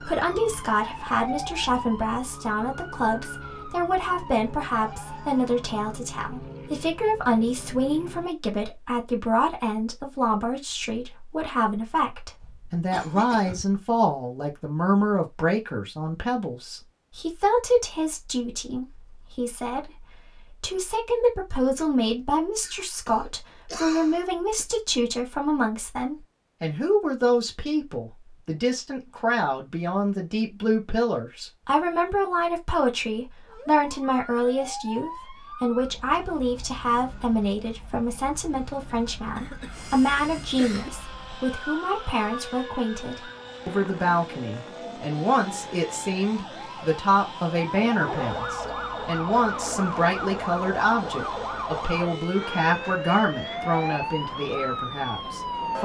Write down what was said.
Could Undie Scott have had Mr. Chaffanbrass down at the clubs, there would have been, perhaps, another tale to tell. The figure of Undie swinging from a gibbet at the broad end of Lombard Street would have an effect. And that rise and fall like the murmur of breakers on pebbles. He felt it his duty, he said, to second the proposal made by Mr. Scott for removing Mr. Tutor from amongst them. And who were those people, the distant crowd beyond the deep blue pillars? I remember a line of poetry learnt in my earliest youth, and which I believe to have emanated from a sentimental Frenchman, a man of genius, with whom my parents were acquainted. Over the balcony, and once it seemed the top of a banner mast, and once some brightly colored object, a pale blue cap or garment thrown up into the air perhaps.